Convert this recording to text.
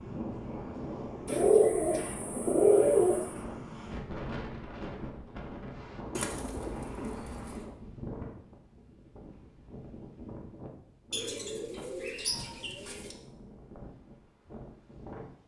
(no speech)